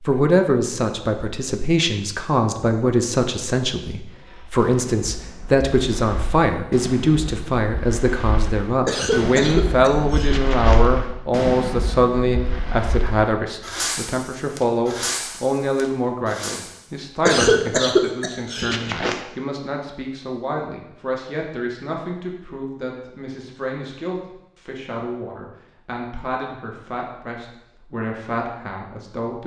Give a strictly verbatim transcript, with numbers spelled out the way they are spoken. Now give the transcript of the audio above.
For whatever is such by participation is caused by what is such essentially. For instance, that which is on fire is reduced to fire as the cause thereof. The wind fell within an hour, almost as suddenly as it had arisen. The temperature followed, only a little more gradually. His silence interrupted Lucian sternly. You must not speak so widely, for as yet there is nothing to prove that Missus Vrain is guilty. Fish out of water, and patted her fat breast with her fat hand as though to